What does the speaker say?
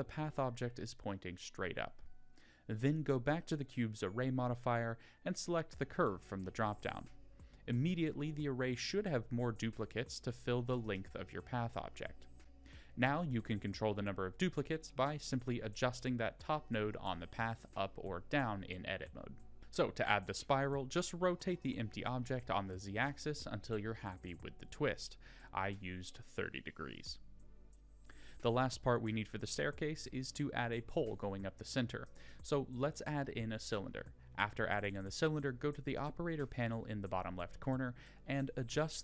the path object is pointing straight up. Then go back to the cube's array modifier and select the curve from the dropdown. Immediately, the array should have more duplicates to fill the length of your path object. Now you can control the number of duplicates by simply adjusting that top node on the path up or down in edit mode. So to add the spiral, just rotate the empty object on the z-axis until you're happy with the twist. I used 30 degrees. The last part we need for the staircase is to add a pole going up the center. So let's add in a cylinder. After adding in the cylinder, go to the operator panel in the bottom left corner and adjust